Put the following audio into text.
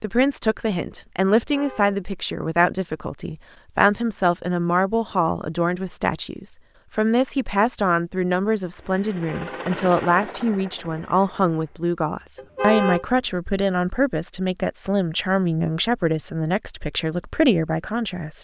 The prince took the hint, and lifting aside the picture without difficulty, found himself in a marble hall adorned with statues. From this he passed on through numbers of splendid rooms, until at last he reached one all hung with blue gauze. I and my crutch were put in on purpose to make that slim, charming young shepherdess in the next picture look prettier by contrast.